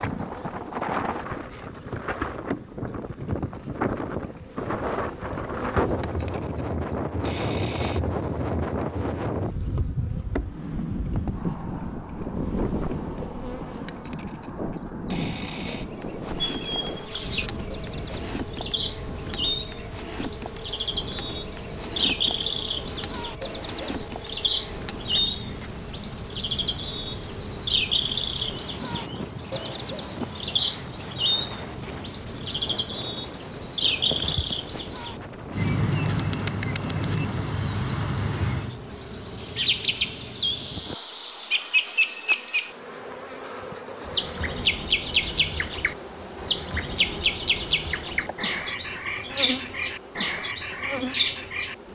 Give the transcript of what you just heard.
(no speech)